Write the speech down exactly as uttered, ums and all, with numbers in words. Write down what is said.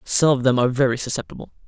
Some of them are very susceptible.